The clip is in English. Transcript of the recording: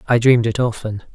I dreamed it often.